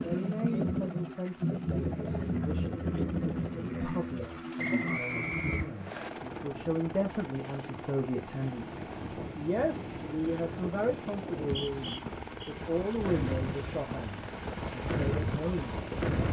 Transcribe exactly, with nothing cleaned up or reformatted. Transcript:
And I suddenly started to second-guess my vision. Maybe hopeless, maybe human. It was showing definitely anti-Soviet tendencies. Yes, we had some very comfortable rooms, but all the windows were shut off. We stayed at home.